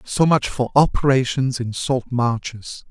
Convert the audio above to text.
So much for operations in salt marshes.